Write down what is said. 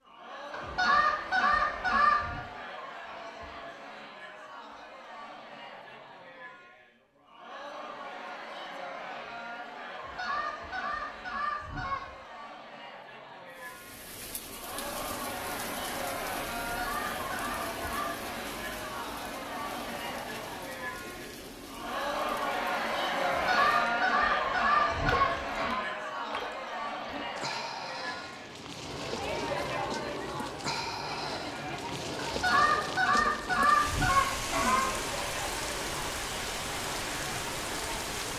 (no speech)